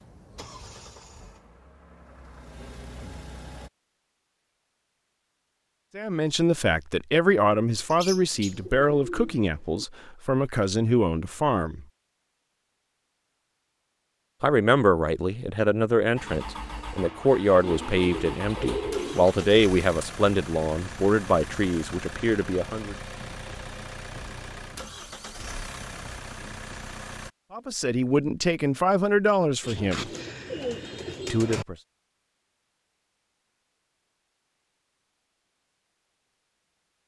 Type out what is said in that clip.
Sam mentioned the fact that every autumn his father received a barrel of cooking apples from a cousin who owned a farm. I remember rightly, it had another entrance, and the courtyard was paved and empty, while today we have a splendid lawn bordered by trees which appear to be 100. Papa said he wouldn't take in $500 for him.